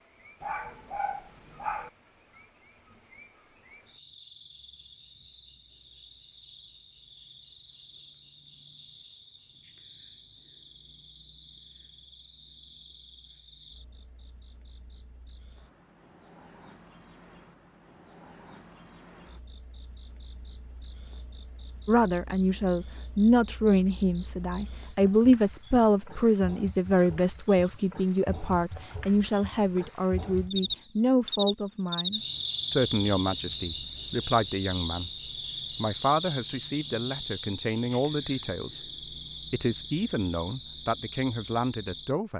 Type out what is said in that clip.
"Rather, and you shall not ruin him," said I. "I believe a spell of prison is the very best way of keeping you apart, and you shall have it, or it will be no fault of mine." "Certain, your Majesty," replied the young man. "My father has received a letter containing all the details. It is even known that the king has landed at Dover,